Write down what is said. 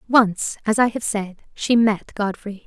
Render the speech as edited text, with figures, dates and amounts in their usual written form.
Once, as I have said, she met Godfrey.